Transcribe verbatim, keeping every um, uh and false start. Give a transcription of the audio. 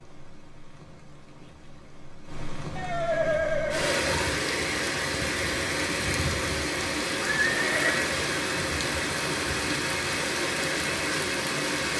(no speech)